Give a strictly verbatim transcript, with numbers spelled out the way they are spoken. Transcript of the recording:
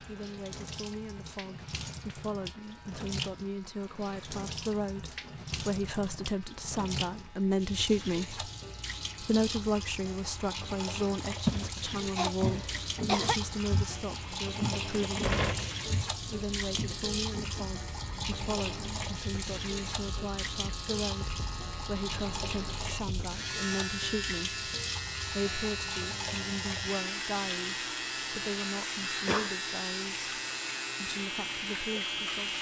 He then waited for me in the fog, and followed me until he got me into a quiet part of the road, where he first attempted to sandbag and then to shoot me. The note of luxury was struck by his drawn etchings which hung on the wall, and he noticed him overstop with a reproving look. He then waited for me in the fog, and followed me until he got me into a quiet part of the road, where he first attempted to sandbag and then to shoot me. They appeared to be, and indeed were, diaries, but they were not Mister Milburgh's diaries, which in the fact to the police he said